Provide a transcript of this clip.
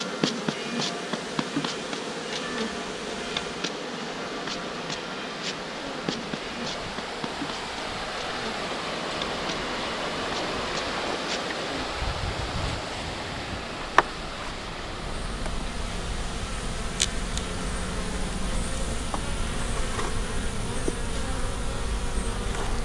(no speech)